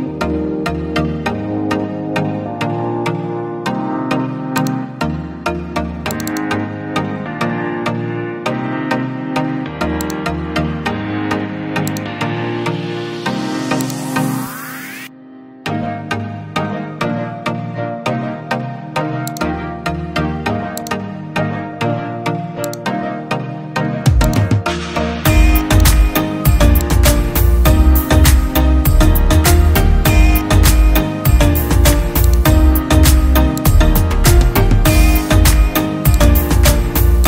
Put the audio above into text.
(no speech)